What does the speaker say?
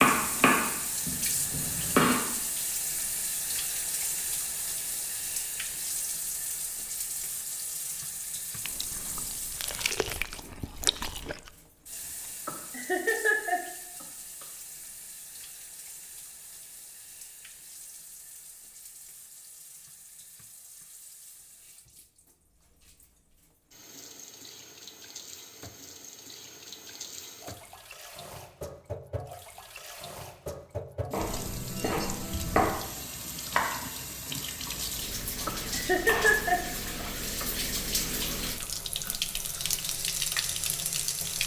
(no speech)